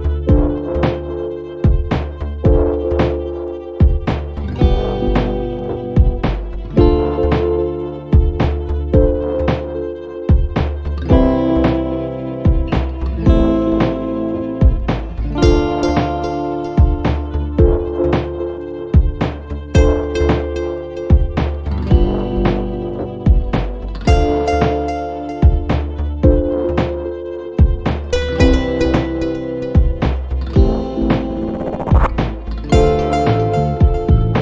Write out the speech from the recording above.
(no speech)